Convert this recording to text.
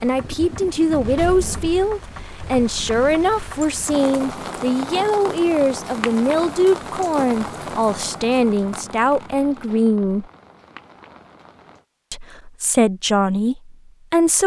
and I peeped into the widow's field, and sure enough we're seeing the yellow ears of the mildewed corn all standing stout and green," said Johnny. "And so